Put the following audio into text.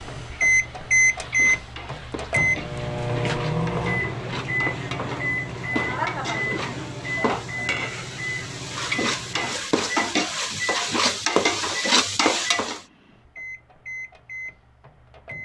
(no speech)